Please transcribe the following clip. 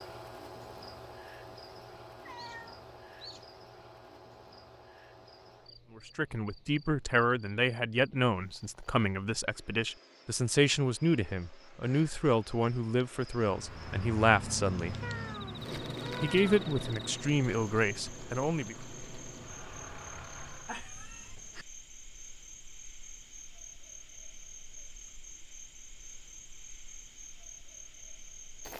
Were stricken with deeper terror than they had yet known since the coming of this expedition. The sensation was new to him, a new thrill to one who lived for thrills, and he laughed suddenly. He gave it with an extreme ill grace, and only because...